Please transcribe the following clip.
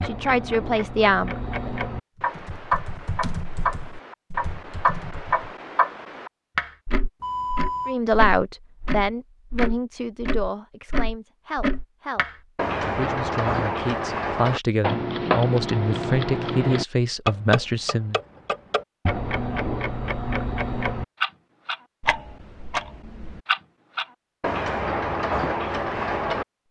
She tried to replace the arm. Screamed aloud, then, running to the door, exclaimed, "Help! Help!" Bridge Mr. and Kate clashed together, almost in the frantic, hideous face of Master Simnett.